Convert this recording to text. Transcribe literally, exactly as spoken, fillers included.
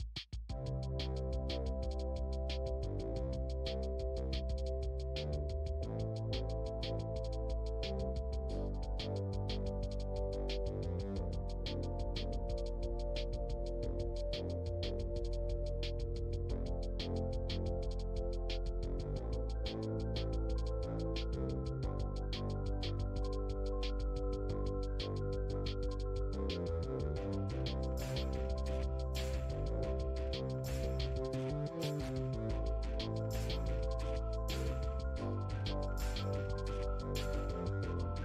(no speech)